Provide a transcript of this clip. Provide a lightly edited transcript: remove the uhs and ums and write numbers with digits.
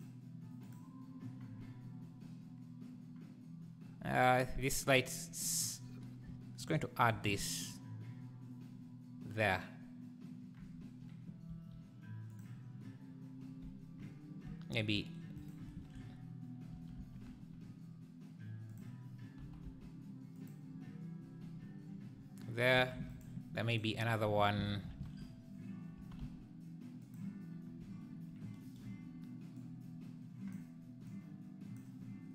This light is going to add this there. Maybe there. There may be another one